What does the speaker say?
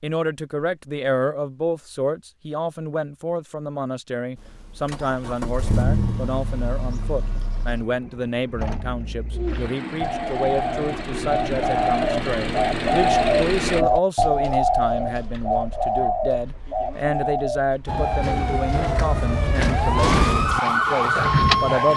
In order to correct the error of both sorts, he often went forth from the monastery, sometimes on horseback, but oftener on foot, and went to the neighboring townships, where he preached the way of truth to such as had gone astray, which Boisil also in his time had been wont to do, dead, and they desired to put them into a new coffin and to lay them in the same place, but above